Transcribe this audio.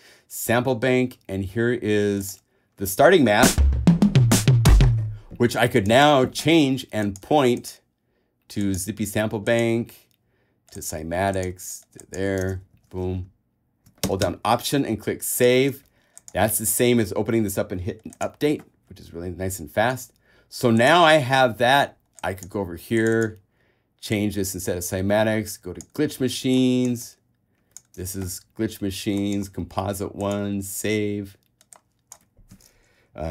sample bank, and here is the starting map, which I could now change and point to Zippy sample bank, to cymatics, to there, boom. Hold down Option and click Save. That's the same as opening this up and hit an update, which is really nice and fast. So now I have that. I could go over here, change this instead of cymatics, go to glitch machines. This is glitch machines, composite one, save.